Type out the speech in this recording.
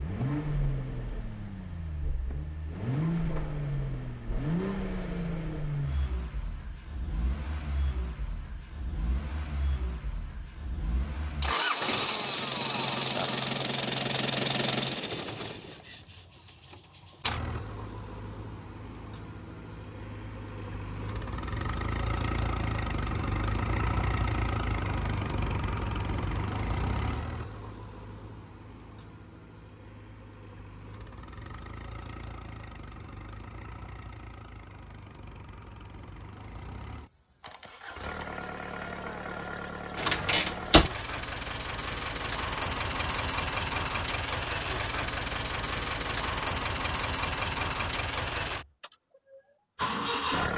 (no speech)